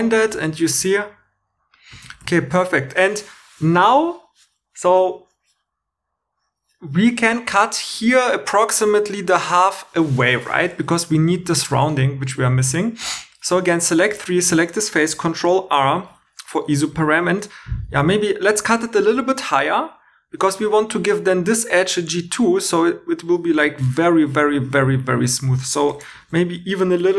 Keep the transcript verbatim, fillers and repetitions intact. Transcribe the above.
that, and you see, okay, perfect. And now, so we can cut here approximately the half away, right? Because we need this rounding, which we are missing. So again, select three, select this face, Control R for isoparam, and yeah, maybe let's cut it a little bit higher, because we want to give then this edge a G two, so it, it will be like very, very, very, very smooth. So maybe even a little